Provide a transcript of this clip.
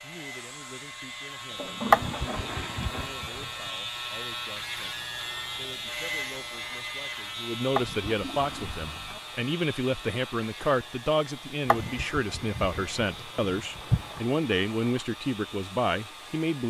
New that any living creature in Hampton, or fowl, always brought something. There would be several loafers, most likely, who would notice that he had a fox with him. And even if he left the hamper in the cart, the dogs at the inn would be sure to sniff out her scent. Others, and one day when Mr. Tebrick was by, he made believe